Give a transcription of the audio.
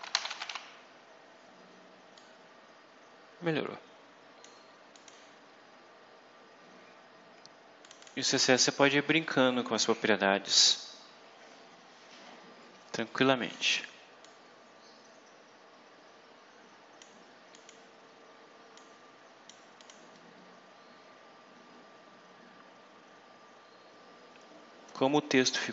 Melhorou. E o CSS você pode ir brincando com as propriedades tranquilamente. Como o texto ficou